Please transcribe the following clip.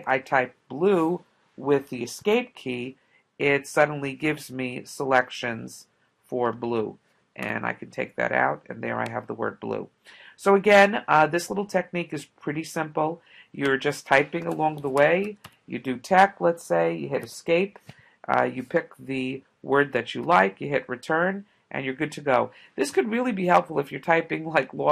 I type blue with the escape key, it suddenly gives me selections for blue. And I can take that out, and there I have the word blue. So again, this little technique is pretty simple. You're just typing along the way. You do tech, let's say, you hit escape, you pick the word that you like, you hit return, and you're good to go. This could really be helpful if you're typing like law